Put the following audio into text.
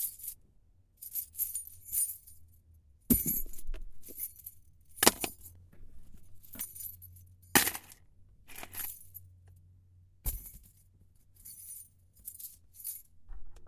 (no speech)